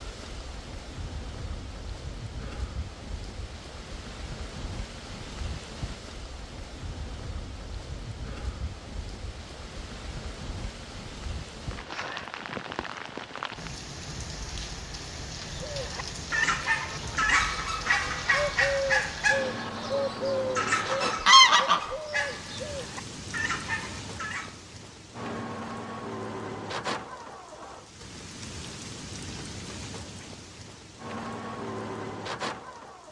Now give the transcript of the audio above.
(no speech)